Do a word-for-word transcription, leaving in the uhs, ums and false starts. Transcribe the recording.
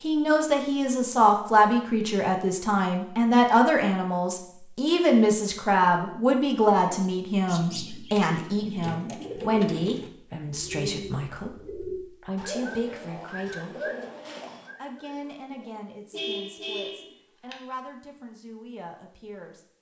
He knows that he is a soft, flabby creature at this time, and that other animals, even Missus Crab, would be glad to meet him and eat him. Wendy, remonstrated Michael. I'm too big for a cradle. Again and again its skin splits, and a rather different Zoea appears.